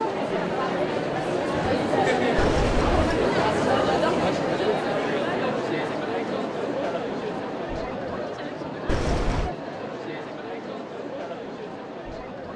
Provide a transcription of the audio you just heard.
(no speech)